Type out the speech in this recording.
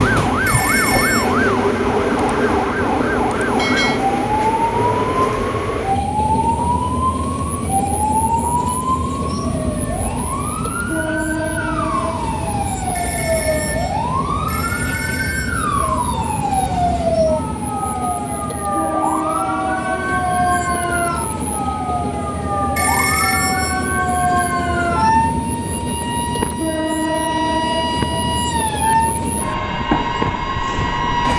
(no speech)